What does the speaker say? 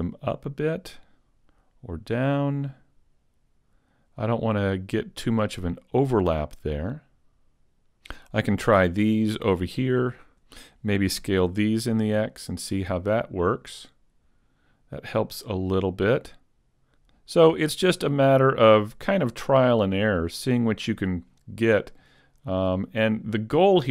them up a bit or down. I don't want to get too much of an overlap there. I can try these over here, maybe scale these in the X and see how that works. That helps a little bit. So it's just a matter of kind of trial and error, seeing what you can get. And the goal here